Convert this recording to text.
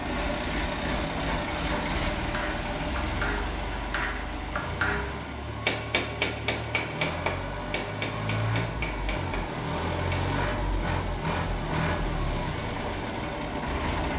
(no speech)